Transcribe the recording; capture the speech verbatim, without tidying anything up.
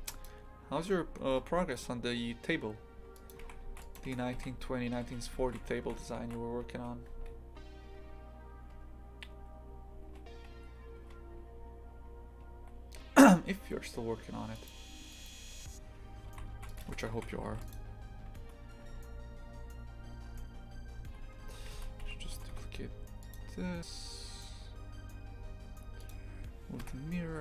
How's your uh, progress on the table? The nineteen twenty nineteen forty table design you were working on? If you're still working on it, which I hope you are. Just duplicate this. Move the mirror